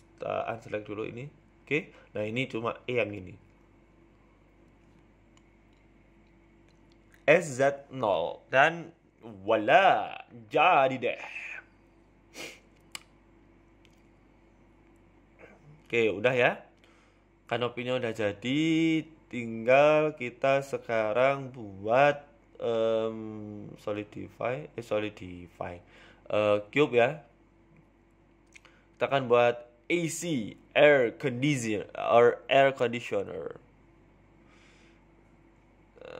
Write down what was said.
Kita unselect dulu ini. Oke. Nah, ini cuma E yang ini. SZ0 dan wala, jadi deh. Oke, udah ya. Kanopinya udah jadi, tinggal kita sekarang buat solidify cube ya. Kita akan buat AC, air conditioner.